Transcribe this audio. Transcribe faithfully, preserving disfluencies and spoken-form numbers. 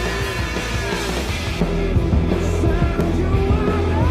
(no speech)